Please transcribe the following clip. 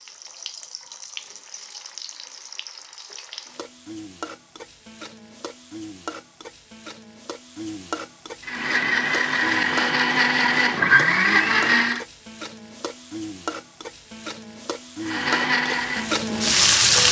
(no speech)